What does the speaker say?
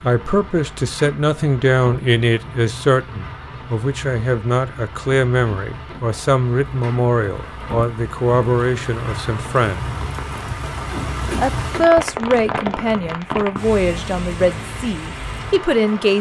I purpose to set nothing down in it as certain, of which I have not a clear memory, or some written memorial, or the corroboration of some friend. A first-rate companion for a voyage down the Red Sea, he put in gay